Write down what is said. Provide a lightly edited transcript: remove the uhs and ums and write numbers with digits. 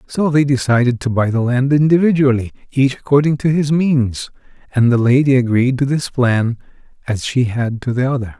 So they decided to buy the land individually, each according to his means, and the lady agreed to this plan as she had to the other.